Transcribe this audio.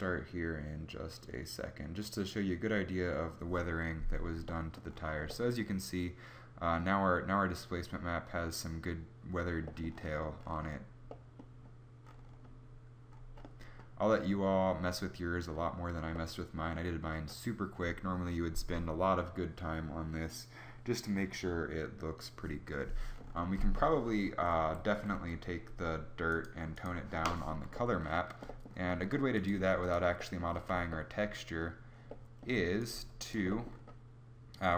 start here in just a second, just to show you a good idea of the weathering that was done to the tire. So as you can see, now our displacement map has some good weathered detail on it. I'll let you all mess with yours a lot more than I messed with mine. I did mine super quick. Normally you would spend a lot of good time on this just to make sure it looks pretty good. We can probably definitely take the dirt and tone it down on the color map, and a good way to do that without actually modifying our texture is to,